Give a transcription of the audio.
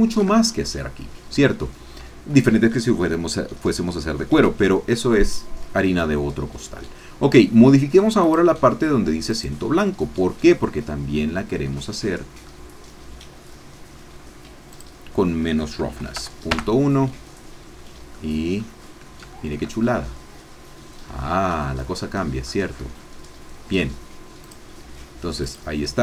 mucho más que hacer aquí, ¿cierto? Diferente que si fuésemos a hacer de cuero, pero eso es harina de otro costal. Ok, modifiquemos ahora la parte donde dice acento blanco. ¿Por qué? Porque también la queremos hacer con menos roughness. Punto 1. Y mire qué chulada. Ah, la cosa cambia, ¿cierto? Bien. Entonces, ahí está.